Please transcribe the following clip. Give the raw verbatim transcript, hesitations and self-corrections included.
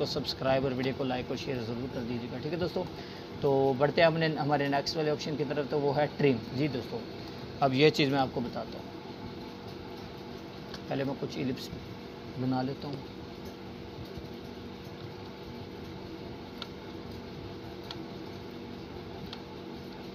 तो सब्सक्राइब और वीडियो को लाइक और शेयर ज़रूर कर दीजिएगा, ठीक है दोस्तों। तो बढ़ते हैं हमने हमारे नेक्स्ट वाले ऑप्शन की तरफ, तो वो है ट्रिम। जी दोस्तों, अब ये चीज़ मैं आपको बताता हूँ। पहले मैं कुछ इलिप्स बना लेता हूँ।